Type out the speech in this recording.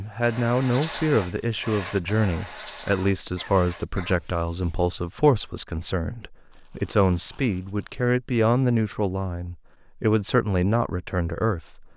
had now no fear of the issue of the journey, at least as far as the projectile's impulsive force was concerned. Its own speed would carry it beyond the neutral line. It would certainly not return to Earth.